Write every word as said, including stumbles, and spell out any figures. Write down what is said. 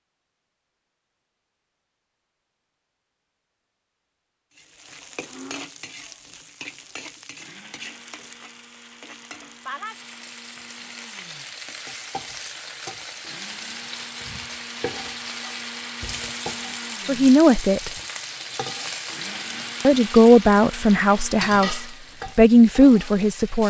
把它。For he knoweth it. So did go about from house to house, begging food for his support.